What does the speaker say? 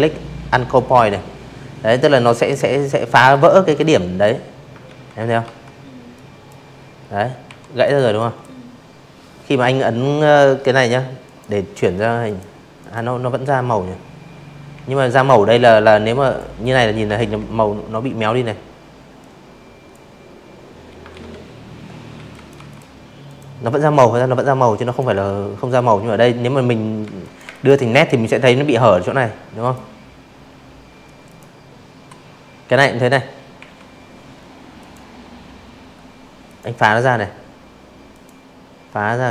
click anchor point này. Đấy, tức là nó sẽ phá vỡ cái điểm đấy. Em thấy không? Đấy, gãy ra rồi đúng không? Khi mà anh ấn cái này nhá, để chuyển ra hình, nó vẫn ra màu nhỉ. Nhưng mà ra màu đây là nếu mà như này là nhìn là hình màu nó bị méo đi này. Nó vẫn ra màu, nó vẫn ra màu chứ nó không phải là không ra màu. Nhưng ở đây nếu mà mình đưa thành nét thì mình sẽ thấy nó bị hở ở chỗ này, đúng không? Cái này cũng thế này. Anh phá nó ra này. Phá ra